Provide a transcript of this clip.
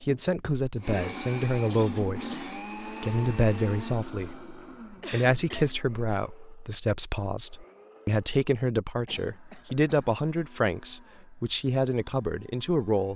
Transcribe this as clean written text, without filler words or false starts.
He had sent Cosette to bed, saying to her in a low voice, "Get into bed very softly." And as he kissed her brow, the steps paused, and had taken her departure. He did up 100 francs, which he had in a cupboard, into a roll,